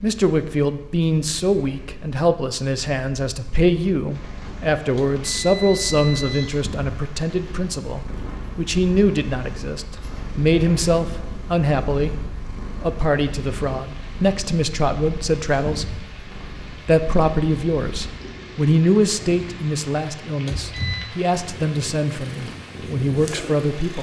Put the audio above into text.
Mr. Wickfield, being so weak and helpless in his hands as to pay you, afterwards, several sums of interest on a pretended principal, which he knew did not exist, made himself, unhappily, a party to the fraud. "Next to Miss Trotwood," said Traddles, "that property of yours. When he knew his state in this last illness, he asked them to send for me, when he works for other people.